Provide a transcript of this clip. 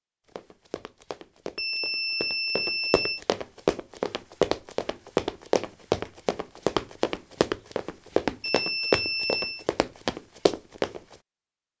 (no speech)